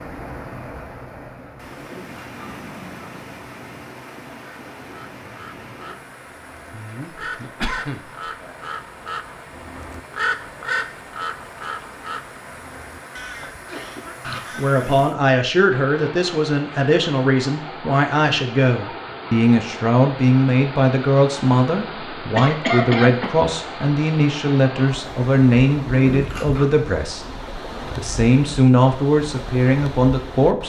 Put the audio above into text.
Whereupon I assured her that this was an additional reason why I should go. Being a shroud being made by the girl's mother, white with the red cross and the initial letters of her name braided over the breast. The same soon afterwards appearing upon the corpse